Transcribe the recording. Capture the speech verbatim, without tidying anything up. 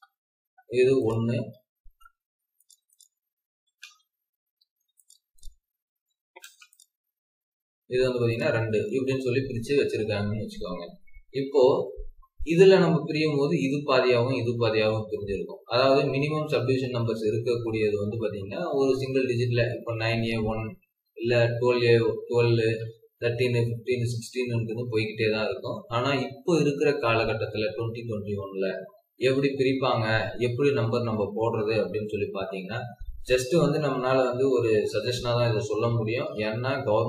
இது ஒன்று, இது வந்து பாத்தீங்கன்னா ரெண்டு இப்படின்னு சொல்லி பிரிச்சு வச்சிருக்காங்கன்னு வச்சுக்கோங்க. இப்போ இதுல நம்ம பிரியும் போது இது பாதியாகவும் இது பாதியாகவும் பிரிஞ்சிருக்கும். அதாவது மினிமம் சப்டிவிஷன் நம்பர்ஸ் இருக்கக்கூடியது வந்து பாத்தீங்கன்னா ஒரு சிங்கிள் டிஜிட்ல இப்போ நைன் ஏ ஒன் இல்ல டுவெல் ஏ டுவெல் தேர்ட்டீன் பிப்டீன் சிக்ஸ்டீன் போய்கிட்டே தான் இருக்கும். ஆனா இப்போ இருக்கிற காலகட்டத்துல டுவெண்ட்டி டுவெண்ட்டி ஒன்ல எப்படி பிரிப்பாங்க, எப்படி நம்பர் நம்ம போடுறது அப்படின்னு சொல்லி பாத்தீங்கன்னா ஜஸ்ட் வந்து நம்மளால வந்து ஒரு சஜஷனா தான் இதை சொல்ல முடியும். ஏன்னா கவர்மெண்ட்